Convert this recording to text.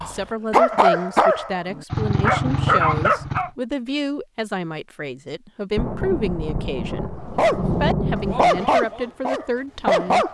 several other things which that explanation shows, with a view, as I might phrase it, of improving the occasion. But, having been interrupted for the third time,